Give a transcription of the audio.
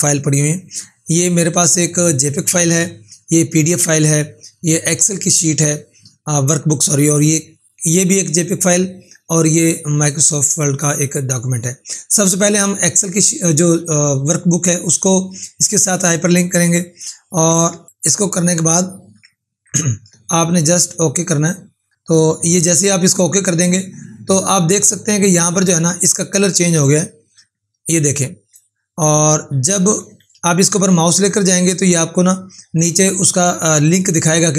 File पड़ी हुई है। ये मेरे पास एक जेपिक फाइल है, ये PDF फाइल है, ये एक्सेल की शीट है, वर्कबुक सॉरी, और ये भी एक जेपिक फाइल और ये माइक्रोसॉफ्ट वर्ड का एक डॉक्यूमेंट है। सबसे पहले हम एक्सेल की जो वर्कबुक है उसको इसके साथ हाइपरलिंक करेंगे और इसको करने के बाद आपने जस्ट ओके करना है। तो ये जैसे ही आप इसको ओके कर देंगे तो आप देख सकते हैं कि यहाँ पर जो है ना इसका कलर चेंज हो गया है, ये देखें। और जब आप इसके ऊपर माउस लेकर जाएंगे तो ये आपको ना नीचे उसका लिंक दिखाएगा कि